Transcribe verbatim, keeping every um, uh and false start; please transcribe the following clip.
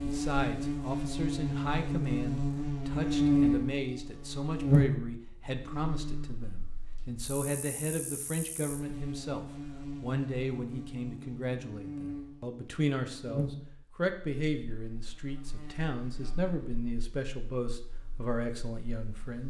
Besides, officers in high command, touched and amazed at so much bravery, had promised it to them, and so had the head of the French government himself, one day when he came to congratulate them. Well, between ourselves, correct behavior in the streets of towns has never been the especial boast of our excellent young friends.